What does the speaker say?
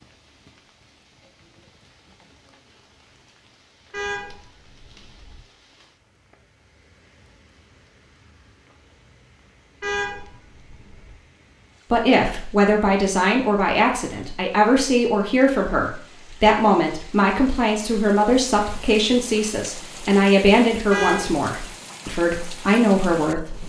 But if, whether by design or by accident, I ever see or hear from her, that moment my compliance to her mother's supplication ceases, and I abandon her once more. I know her worth,